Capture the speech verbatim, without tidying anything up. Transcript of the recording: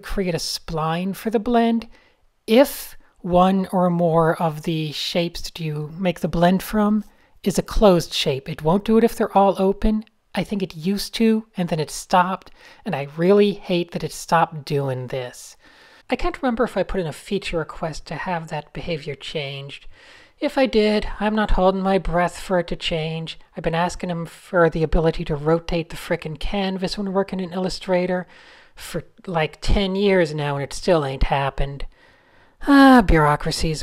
create a spline for the blend if one or more of the shapes that you make the blend from is a closed shape. It won't do it if they're all open. I think it used to, and then it stopped, and I really hate that it stopped doing this. I can't remember if I put in a feature request to have that behavior changed. If I did, I'm not holding my breath for it to change. I've been asking him for the ability to rotate the frickin' canvas when working in Illustrator for like ten years now, and it still ain't happened. Ah, bureaucracies.